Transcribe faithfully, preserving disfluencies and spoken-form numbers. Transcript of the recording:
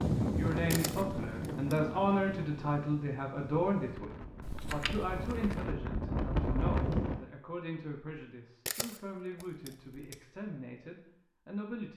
Your name is popular and does honor to the title they have adorned it with. But you are too intelligent to know that according to a prejudice too firmly rooted to be exterminated, a nobility